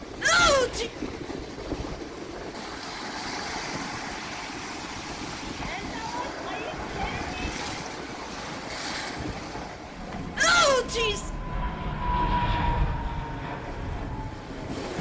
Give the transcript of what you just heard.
Ouch! Oh, jeez!